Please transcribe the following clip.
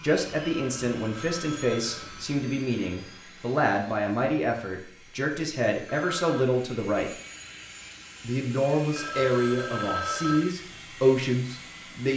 Just at the instant when fist and face seemed to be meeting, the lad, by a mighty effort, jerked his head ever so little to the right. The enormous area of our seas, oceans, nations,